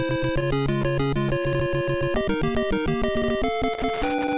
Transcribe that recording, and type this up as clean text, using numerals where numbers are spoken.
(no speech)